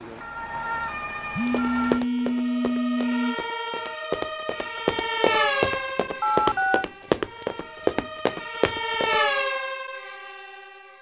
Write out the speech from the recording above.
(no speech)